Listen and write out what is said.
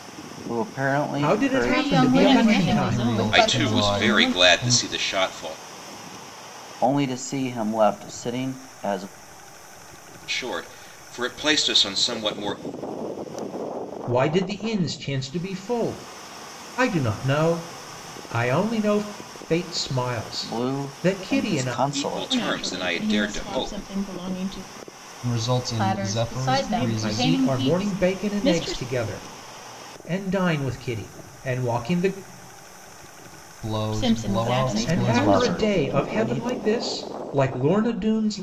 who apparently... How did it happen to be on time? I too was very glad to see the shot fall. Only to see him left sitting as... short, for it placed us on somewhat more... Why did the inns chance to be full? I do not know. I only know fate smiles. Blue, that Kitty and I... equal terms than I had dared to hope. Results in Zephyr's I eat our morning bacon and eggs together, and dine with Kitty, and walk in the... blows, blowouts, and after a day of heaven like this, like Lorna Doone's